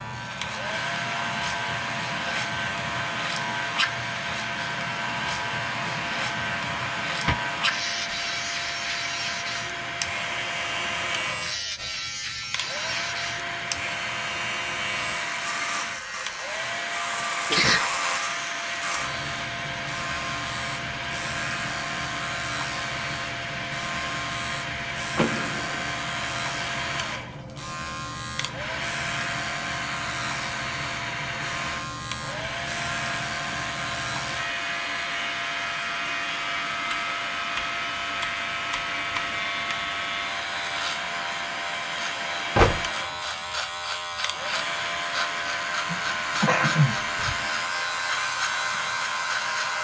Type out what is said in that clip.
(no speech)